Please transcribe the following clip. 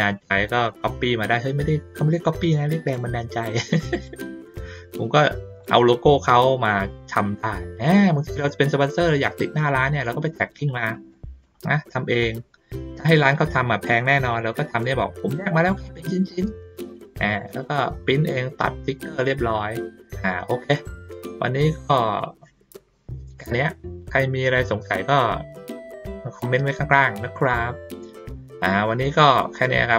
ดาลใจก็ copy มาได้เฮ้ยเขาไม่เรียก copy นะเรียกแรงบันดาลใจ ผมก็เอาโลโก้เขามาทำได้บางทีเราจะเป็นสปอนเซอร์อยากติดหน้าร้านเนี่ยเราก็ไปแท็กกิ้งมานะทำเองถ้าให้ร้านเขาทำแพงแน่นอนเราก็ทำเนี่ยบอกผมแยกมาแล้วเป็นชิ้นแล้วก็ปริ้นเองตัดสติ๊กเกอร์เรียบร้อยโอเควันนี้ก็แค่นี้ใครมีอะไรสงสัยก็คอมเมนต์ไว้ข้างล่างนะครับวันนี้ก็แค่นี้ครับ